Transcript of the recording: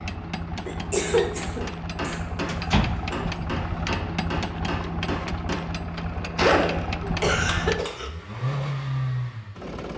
(no speech)